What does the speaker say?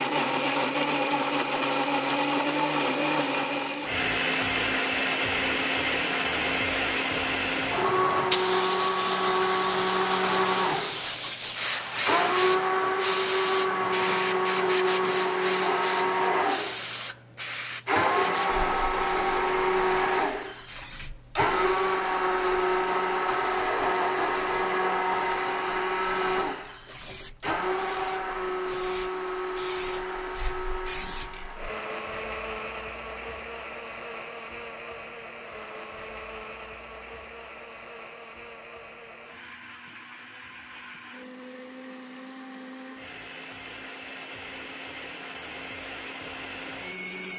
(no speech)